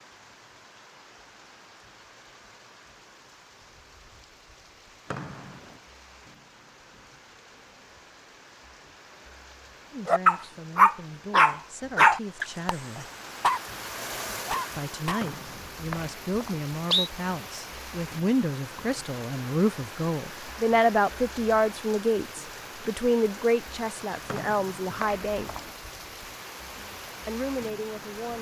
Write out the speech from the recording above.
Branch from an open door set our teeth chattering. By tonight, you must build me a marble palace with windows of crystal and a roof of gold. Then at about 50 yards from the gates, between the great chestnuts and elms and the high bank, and ruminating with a warm